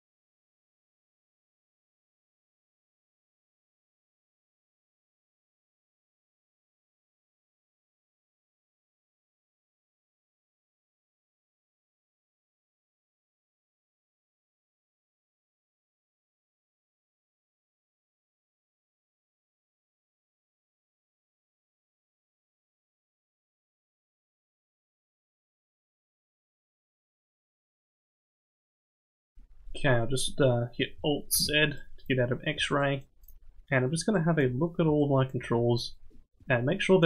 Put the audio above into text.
Okay, I'll just hit Alt-Z to get out of X-Ray, and I'm just going to have a look at all my controls and make sure that